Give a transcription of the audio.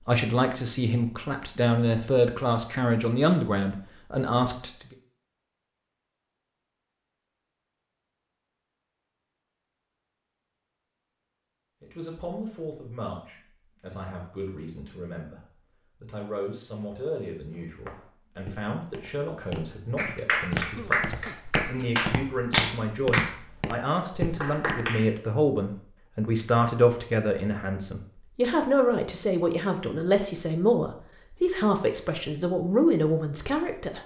I should like to see him clapped down in a third-class carriage on the Underground and asked to It was upon the 4th of March, as I have good reason to remember, that I rose somewhat earlier than usual, and found that Sherlock Holmes had not yet finished his breakfast. In the exuberance of my joy, I asked him to lunch with me at the Holborn, and we started off together in a hansom. You have no right to say what you have done unless you say more. These half expressions are what ruin a woman's character.